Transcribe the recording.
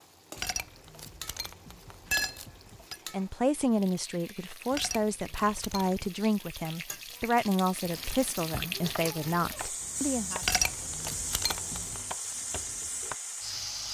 And placing it in the street would force those that passed by to drink with him, threatening also to pistol them if they would not.